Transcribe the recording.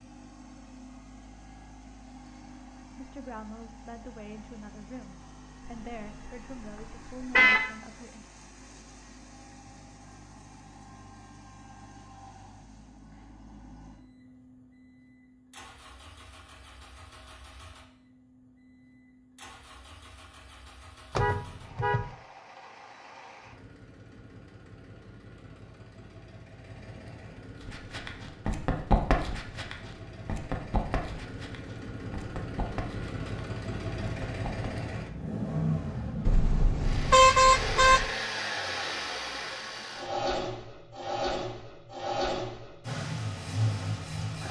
Mr. Brownlow led the way into another room, and there heard from Rose the full narration of her incident.